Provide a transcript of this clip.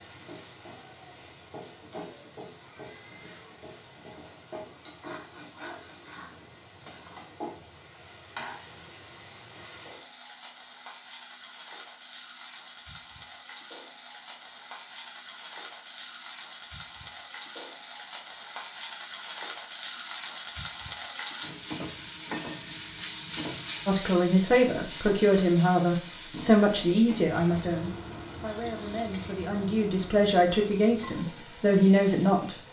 Article in his favour procured him, however, so much the easier, I must own, by way of amends for the undue displeasure I took against him, though he knows it not,